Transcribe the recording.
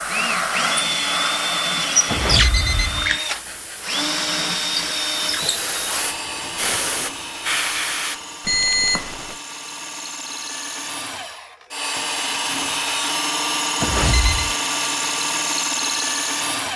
(no speech)